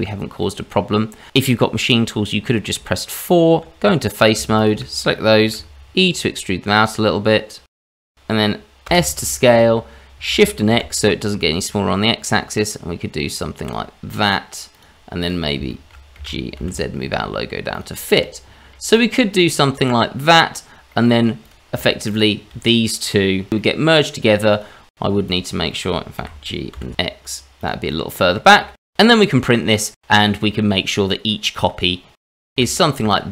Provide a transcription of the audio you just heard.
we haven't caused a problem. If you've got machine tools, you could have just pressed 4, go into face mode, select those, E to extrude them out a little bit, and then S to scale, Shift and X so it doesn't get any smaller on the X-axis, and we could do something like that, and then maybe G and Z, move our logo down to fit. So we could do something like that, and then effectively these two would get merged together. I would need to make sure, in fact, G and X, that would be a little further back. And then we can print this, and we can make sure that each copy is something like